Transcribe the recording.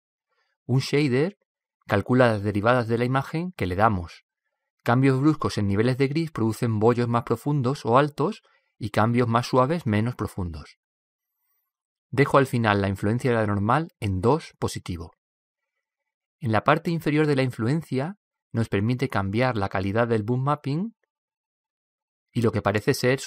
Un shader calcula las derivadas de la imagen que le damos. Cambios bruscos en niveles de gris producen bollos más profundos o altos y cambios más suaves menos profundos. Dejo al final la influencia de la normal en 2 positivo. En la parte inferior de la influencia nos permite cambiar la calidad del boom mapping y lo que parece ser